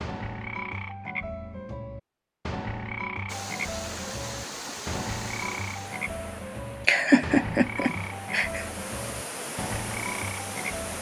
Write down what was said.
(no speech)